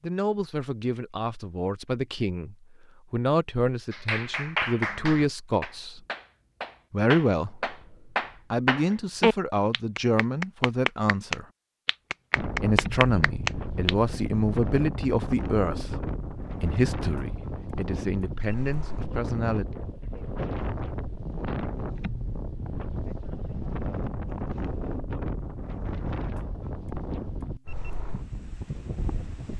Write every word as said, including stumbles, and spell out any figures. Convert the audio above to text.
The nobles were forgiven afterwards by the king, who now turned his attention to the victorious Scots. Very well. I begin to cipher out the German for that answer. In astronomy, it was the immovability of the earth. In history, it is the independence of personality.